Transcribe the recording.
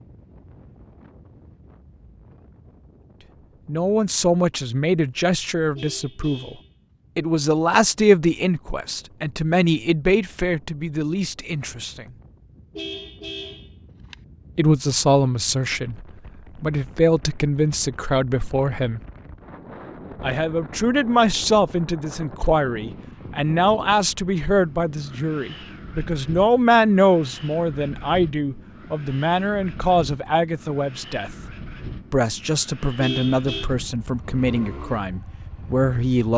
No one so much as made a gesture of disapproval. It was the last day of the inquest, and to many it bade fair to be the least interesting. It was a solemn assertion, but it failed to convince the crowd before him. I have obtruded myself into this inquiry, and now ask to be heard by this jury, because no man knows more than I do of the manner and cause of Agatha Webb's death. Just to prevent another person from committing a crime, where he